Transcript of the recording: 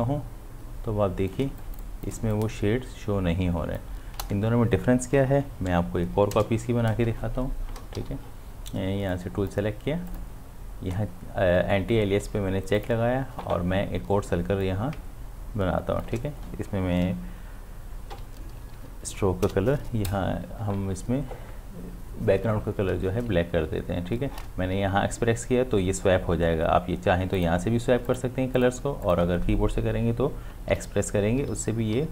हूँ तो आप देखिए इसमें वो शेड्स शो नहीं हो रहे। इन दोनों में डिफरेंस क्या है मैं आपको एक और कॉपी इसकी बना के दिखाता हूँ। ठीक है, यहाँ से टूल सेलेक्ट किया, यहाँ एंटी एलियस पे मैंने चेक लगाया और मैं एक और सर्कल यहाँ बनाता हूँ। ठीक है, इसमें मैं स्ट्रोक का कलर यहाँ हम इसमें बैकग्राउंड का कलर जो है ब्लैक कर देते हैं। ठीक है, मैंने यहाँ एक्सप्रेस किया तो ये स्वैप हो जाएगा। आप ये चाहें तो यहाँ से भी स्वैप कर सकते हैं कलर्स को, और अगर कीबोर्ड से करेंगे तो एक्सप्रेस करेंगे उससे भी ये